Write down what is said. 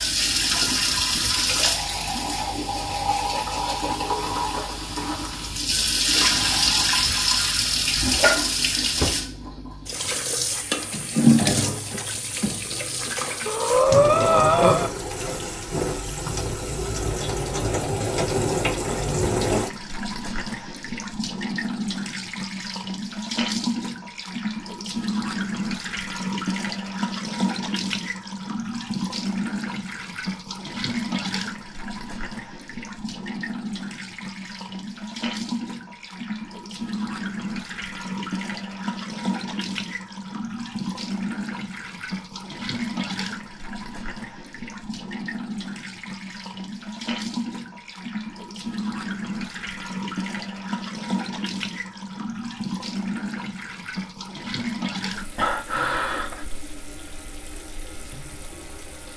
(no speech)